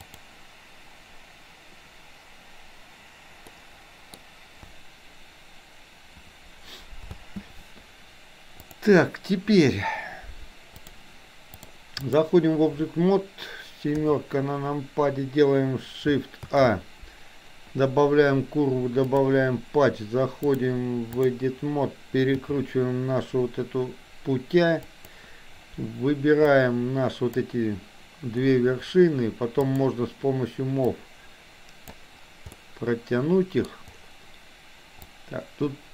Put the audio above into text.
Так, теперь заходим в Object Mode, семерка на нампаде, делаем Shift-A, добавляем курву, добавляем патч, заходим в Edit Mode, перекручиваем нашу вот эту путя, выбираем наши вот эти две вершины, потом можно с помощью Move протянуть их. Так, тут